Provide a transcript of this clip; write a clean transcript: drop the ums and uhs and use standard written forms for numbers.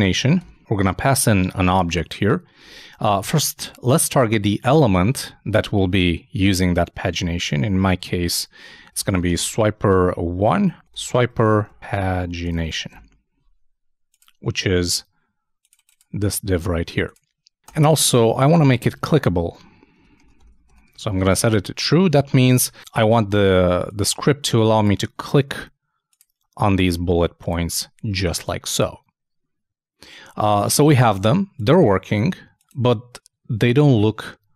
destination. We're going to pass in an object here. First, let's target the element that will be using that pagination. In my case, it's going to be swiper1, swiper pagination, which is this div right here. And also, I want to make it clickable. So I'm going to set it to true. That means I want the script to allow me to click on these bullet points just like so. So we have them, they're working, but they don't look